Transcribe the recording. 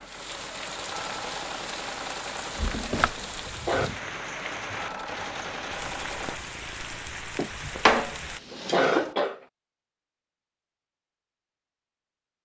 (no speech)